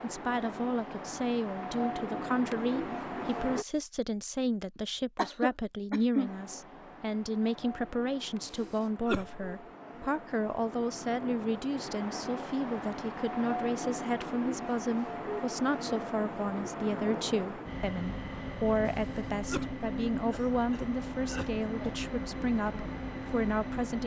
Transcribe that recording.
In spite of all I could say or do to the contrary, he persisted in saying that the ship was rapidly nearing us, and in making preparations to go on board of her. Parker, although sadly reduced and so feeble that he could not raise his head from his bosom, was not so far gone as the other two women, or at the best, by being overwhelmed in the first gale which would spring up, for in our present